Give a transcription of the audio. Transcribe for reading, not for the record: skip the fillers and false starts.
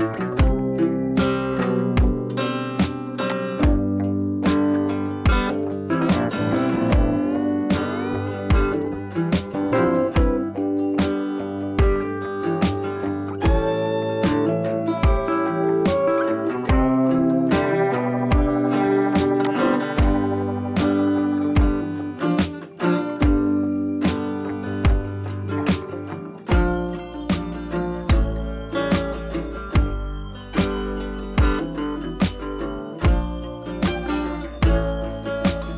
(no speech)